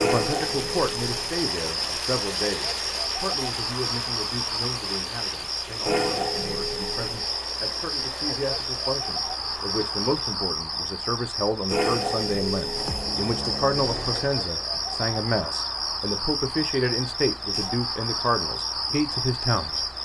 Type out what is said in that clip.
Upon technical report, made a stay there several days, partly with the view of making the Duke known to the inhabitants, and in order to be present at certain ecclesiastical functions, of which the most important was a service held on the third Sunday in Lent, in which the Cardinal of Cosenza sang a Mass, and the Pope officiated in state with the Duke and the Cardinals, gates of his towns,